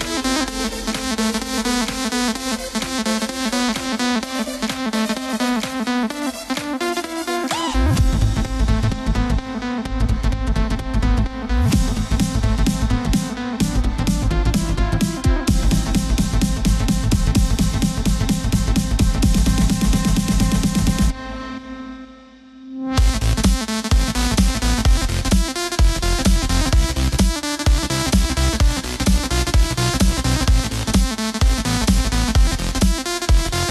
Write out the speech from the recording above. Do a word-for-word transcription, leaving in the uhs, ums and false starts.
(no speech)